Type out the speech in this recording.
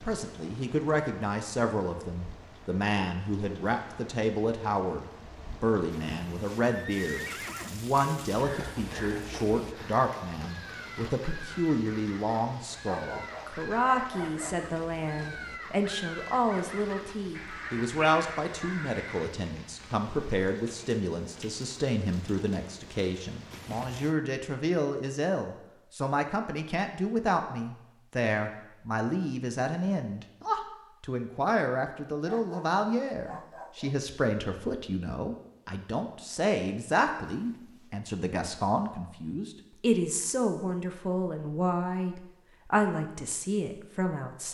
Presently he could recognize several of them. The man who had rapped the table at Howard, a burly man with a red beard, and one delicate-featured, short, dark man with a peculiarly long skull. "Karaki," said the land, and showed all his little teeth. He was roused by 2 medical attendants, come prepared with stimulants to sustain him through the next occasion. "Monsieur de Treville is ill, so my company can't do without me. There, my leave is at an end. To inquire after the little Lavalière. She has sprained her foot, you know." "I don't say exactly," answered the Gascon, confused. "It is so wonderful and wide. I like to see it from outside."